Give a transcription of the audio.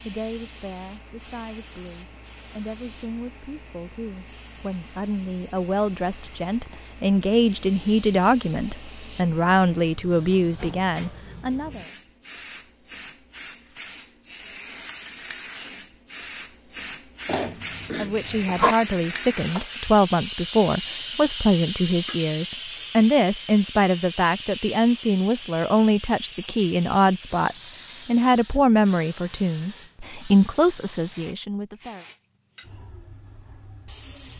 The day was fair, the sky was blue, and everything was peaceful too, when suddenly a well-dressed gent engaged in heated argument, and roundly to abuse began another. Of which he had heartily sickened 12 months before, was pleasant to his ears, and this in spite of the fact that the unseen whistler only touched the key in odd spots, and had a poor memory for tunes, in close association with the ferret.